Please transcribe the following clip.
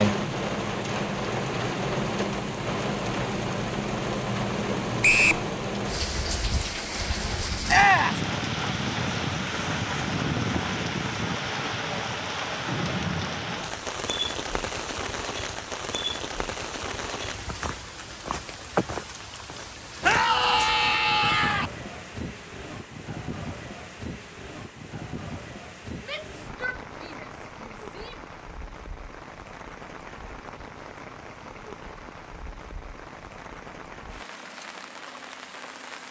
(no speech)